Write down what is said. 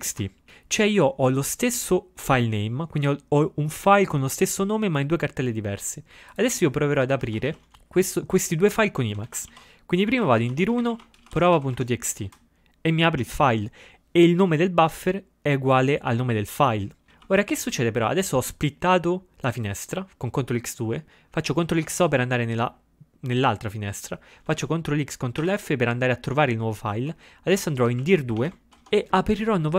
Cioè io ho lo stesso file name, quindi ho un file con lo stesso nome ma in 2 cartelle diverse. Adesso io proverò ad aprire questi 2 file con Emacs. Quindi prima vado in dir1 prova.txt e mi apre il file e il nome del buffer è uguale al nome del file. Ora che succede però? Adesso ho splittato la finestra con CTRL-X2, faccio CTRL-XO per andare nell'altra finestra, faccio CTRL-X, CTRL-F per andare a trovare il nuovo file. Adesso andrò in dir2 e aprirò nuovamente